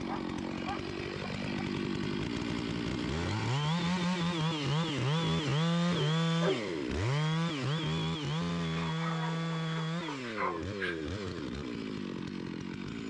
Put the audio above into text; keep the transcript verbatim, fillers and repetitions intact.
(no speech)